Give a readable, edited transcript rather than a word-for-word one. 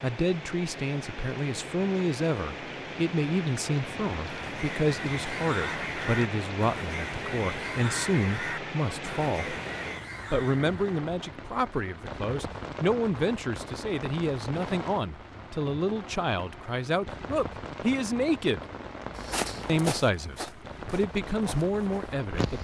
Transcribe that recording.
A dead tree stands apparently as firmly as ever. It may even seem firmer because it is harder, but it is rotten at the core and soon must fall. But remembering the magic property of the clothes, no one ventures to say that he has nothing on, till a little child cries out, "Look, he is naked!" Same as sizes. But it becomes more and more evident that